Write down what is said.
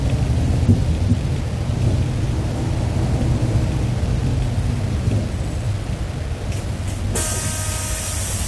(no speech)